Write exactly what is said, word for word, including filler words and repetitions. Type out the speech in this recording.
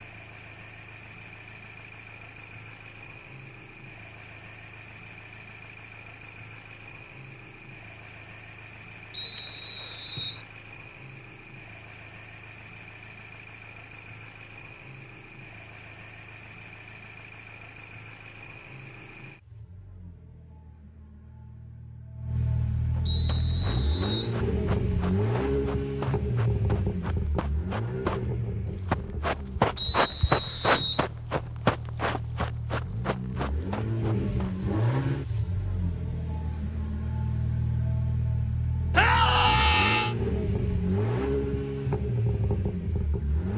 (no speech)